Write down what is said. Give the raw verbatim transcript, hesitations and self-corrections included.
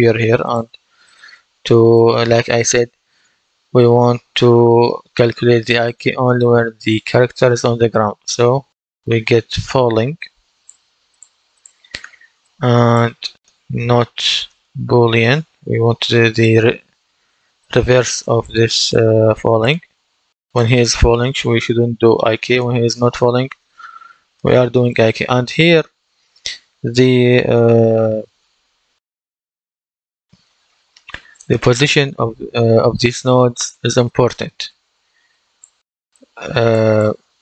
we are here, and to uh, like I said, we want to calculate the I K only where the character is on the ground. So we get falling and not boolean. We want to do the re reverse of this uh, falling. When he is falling, we shouldn't do I K. When he is not falling, we are doing I K. And here the uh, the position of uh, of these nodes is important. Uh,